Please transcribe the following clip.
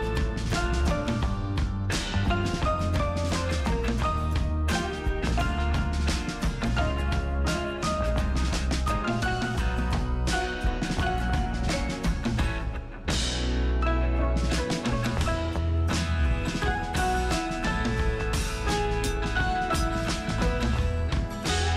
(no speech)